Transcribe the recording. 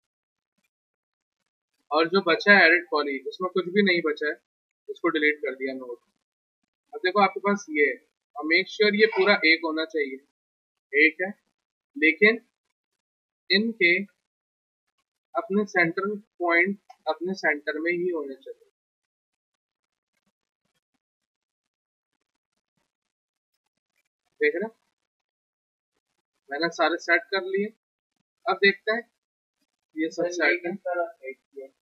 और जो बचा है एडिट पॉली, उसमें कुछ भी नहीं बचा है, इसको डिलीट कर दिया नोड। अब देखो आपके पास ये है, और मेक श्योर ये पूरा 1 होना चाहिए, 1 है, लेकिन इनके अपने सेंटर पॉइंट अपने सेंटर में ही होने चाहिए। देख रहे, मैंने सारे सेट कर लिए। अब देखते हैं ये सब सेट है।